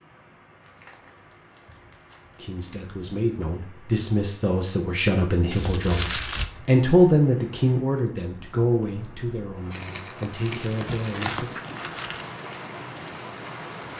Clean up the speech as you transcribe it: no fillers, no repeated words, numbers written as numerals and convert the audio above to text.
King's death was made known, dismissed those that were shut up in the hippodrome, and told them that the king ordered them to go away to their own lands and take care of their own affairs.